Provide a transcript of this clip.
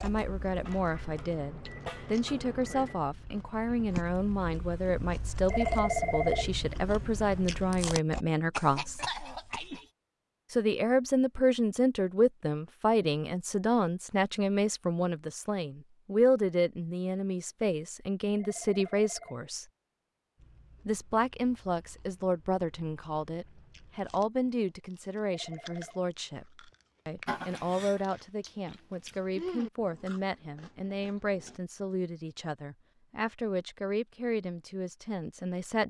I might regret it more if I did. Then she took herself off, inquiring in her own mind whether it might still be possible that she should ever preside in the drawing room at Manor Cross. So the Arabs and the Persians entered with them, fighting, and Sidon, snatching a mace from one of the slain, wielded it in the enemy's face and gained the city racecourse. This black influx, as Lord Brotherton called it, had all been due to consideration for his lordship. And all rode out to the camp, whence Gharib came forth and met him, and they embraced and saluted each other. After which Gharib carried him to his tents, and they sat